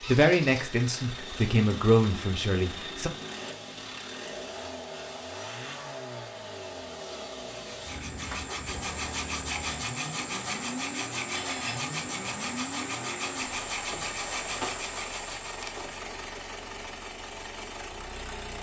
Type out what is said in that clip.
The very next instant there came a groan from Shirley.